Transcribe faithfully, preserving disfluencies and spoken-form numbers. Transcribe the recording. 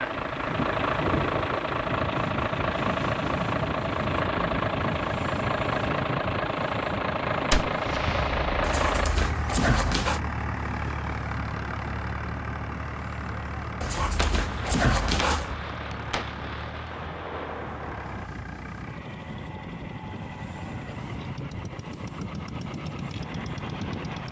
(no speech)